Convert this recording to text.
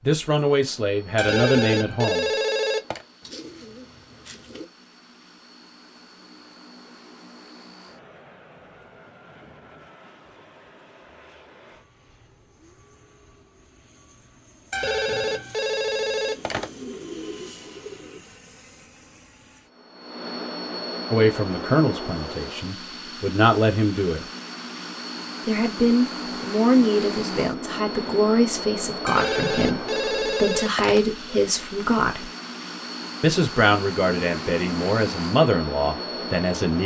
This runaway slave had another name at home. Away from the colonel's plantation would not let him do it. There had been more need of his veil to hide the glorious face of God from him than to hide his from God. Mrs. Brown regarded Aunt Betty more as a mother-in-law than as a niece.